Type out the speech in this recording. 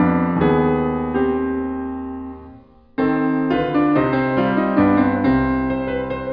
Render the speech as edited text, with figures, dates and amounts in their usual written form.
(no speech)